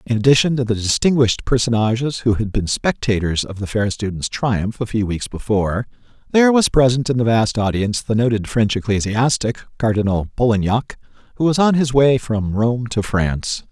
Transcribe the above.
In addition to the distinguished personages who had been spectators of the fair student's triumph a few weeks before, there was present in the vast audience the noted French ecclesiastic, Cardinal Polignac, who was on his way from Rome to France.